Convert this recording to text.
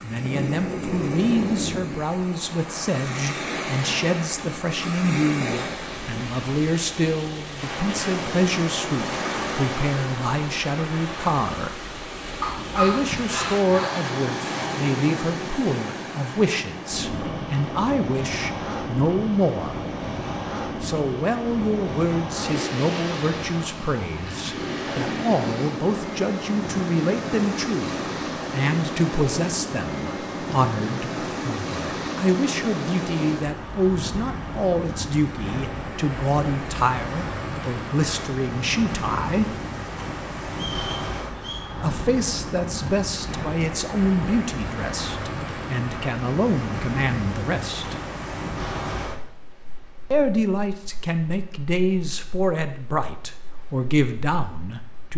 Many a nymph who wreathes her brows with sedge, and sheds the freshening dew, And lovelier still, the pensive pleasure sweet, prepare thy shadowy car. I wish her store of worth may leave her poor of wishes, and I wish no more. So well your words his noble virtues praise, that all both judge you to relate them true, and to possess them, honored brother. I wish her beauty that owes not all its duty to gaudy tire or glistering shoe tie, a face that's best by its own beauty dressed, and can alone command the rest. Fair delight can make day's forehead bright, or give down to